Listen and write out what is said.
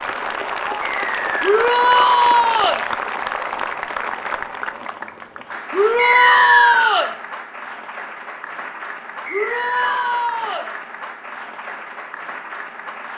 (no speech)